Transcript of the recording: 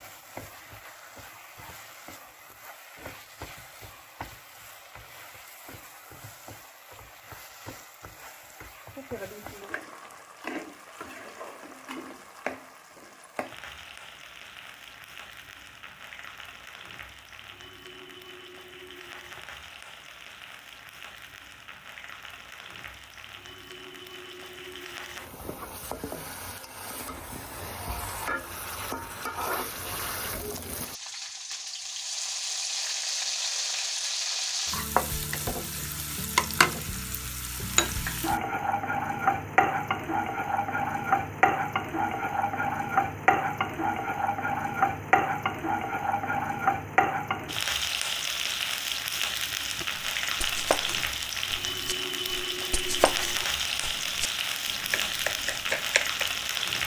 Kupfere diffuso.